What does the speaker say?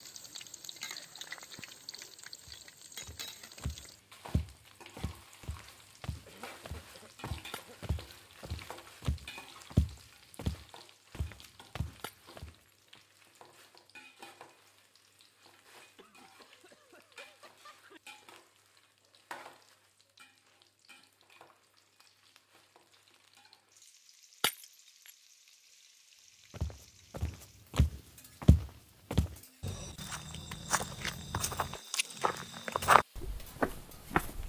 (no speech)